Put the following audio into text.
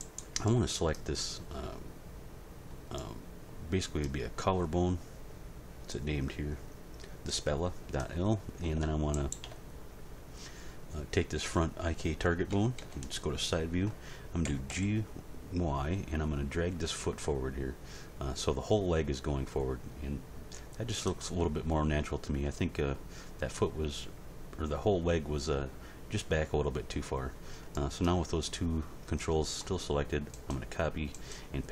I want to select this, basically it'd be a collarbone. It's named here, Dispella.L, and then I want to take this front IK target bone, and just go to side view. I'm going to do GY, and I'm going to drag this foot forward here, so the whole leg is going forward, and that just looks a little bit more natural to me. I think that foot was, or the whole leg was just back a little bit too far. So now with those two controls still selected, I'm going to copy and